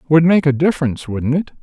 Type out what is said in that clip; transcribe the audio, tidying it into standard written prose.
would make a difference, wouldn't it?